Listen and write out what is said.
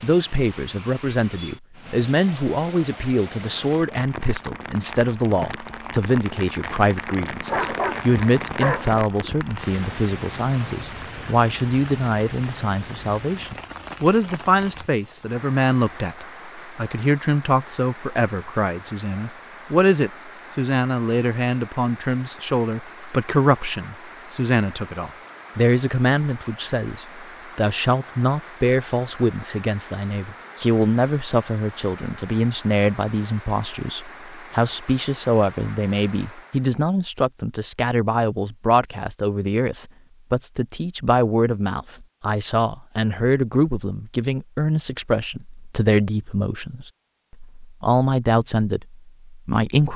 Those papers have represented you as men who always appeal to the sword and pistol instead of the law to vindicate your private grievances. You admit infallible certainty in the physical sciences. Why should you deny it in the science of salvation? What is the finest face that ever man looked at? I could hear Trim talk so forever, cried Susanna. What is it? Susanna laid her hand upon Trim's shoulder. But corruption. Susanna took it off. There is a commandment which says, Thou shalt not bear false witness against thy neighbor. She will never suffer her children to be ensnared by these impostures, how specious soever they may be. He does not instruct them to scatter Bibles broadcast over the earth, but to teach by word of mouth. I saw and heard a group of them giving earnest expression to their deep emotions. All my doubts ended. My inquiry